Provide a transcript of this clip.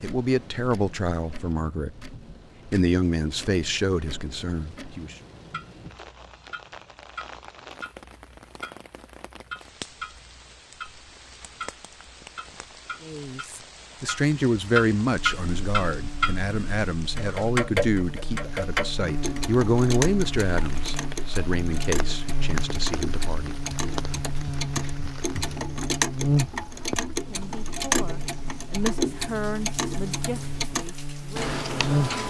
It will be a terrible trial for Margaret. And the young man's face showed his concern. He was... The stranger was very much on his guard, and Adam Adams had all he could do to keep out of his sight. "You are going away, Mr. Adams," said Raymond Case, who chanced to see him departing. And Mrs. Hearn majestically...